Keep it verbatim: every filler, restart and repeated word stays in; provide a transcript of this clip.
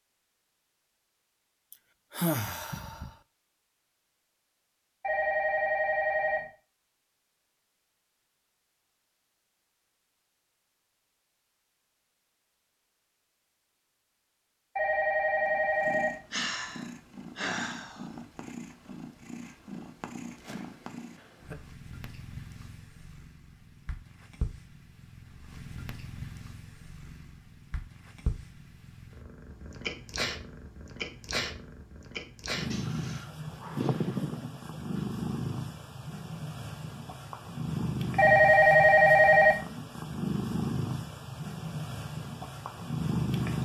(no speech)